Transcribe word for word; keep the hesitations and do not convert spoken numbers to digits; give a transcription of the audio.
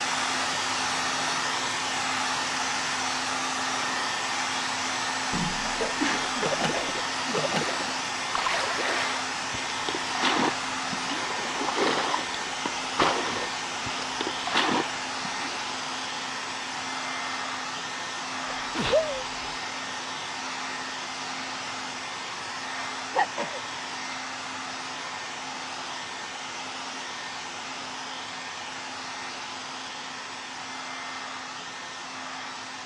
(no speech)